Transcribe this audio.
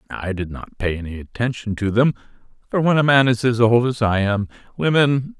I did not pay any attention to them, for when a man is as old as I am, women